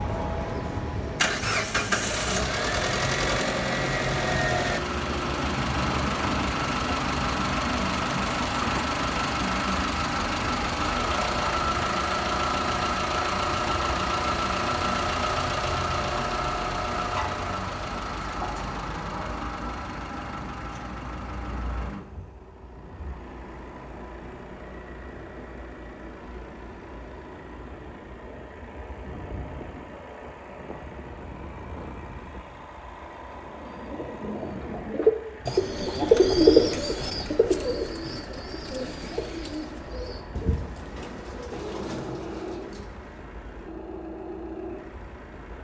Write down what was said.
(no speech)